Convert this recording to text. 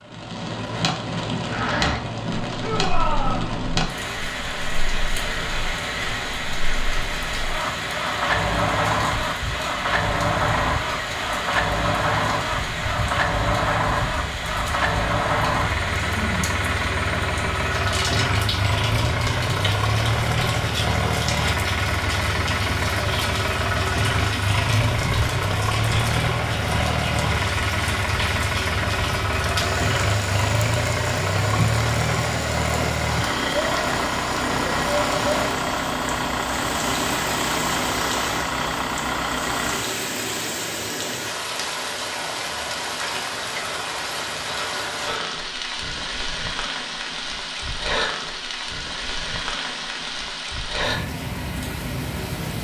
(no speech)